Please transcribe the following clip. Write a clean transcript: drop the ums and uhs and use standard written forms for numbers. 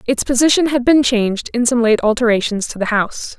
Its position had been changed in some late alterations to the house.